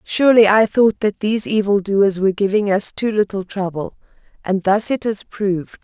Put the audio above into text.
Surely I thought that these evildoers were giving us too little trouble, and thus it is proved.